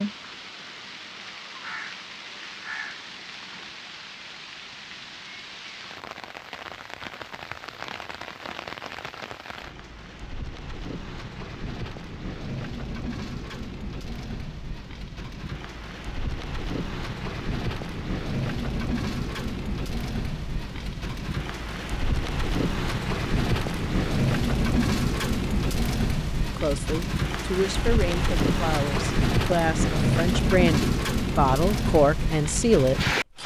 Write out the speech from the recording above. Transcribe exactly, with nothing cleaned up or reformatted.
Closely to whisper rain from the flowers. Glass of French brandy, bottle, cork, and seal it